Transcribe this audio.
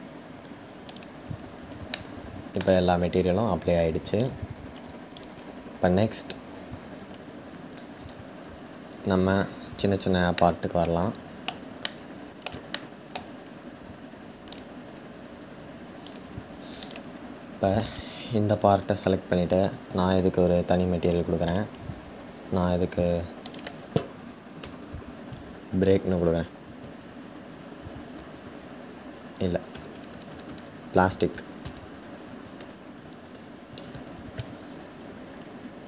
இப்போ எல்லா மெட்டீரியலும் அப்ளை ஆகிடுச்சு. இப்போ நெக்ஸ்ட் நம்ம சின்ன சின்ன பார்ட்டுக்கு வரலாம். இப்போ இந்த பார்ட்டை செலக்ட் பண்ணிவிட்டு நான் இதுக்கு ஒரு தனி மெட்டீரியல் கொடுக்குறேன். நான் இதுக்கு பிரேக்னு கொடுக்குறேன். இல்லை, பிளாஸ்டிக்.